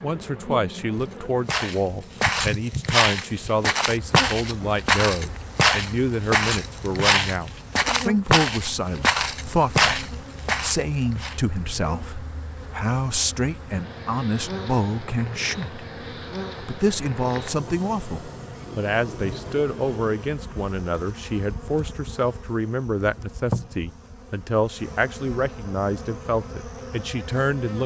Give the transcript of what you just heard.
Once or twice she looked towards the wall, and each time she saw the space of golden light narrowed, and knew that her minutes were running out. Wingfold was silent, thoughtful, saying to himself, "How straight an honest bow can shoot! But this involves something awful." But as they stood over against one another, she had forced herself to remember that necessity until she actually recognized and felt it, and she turned and looked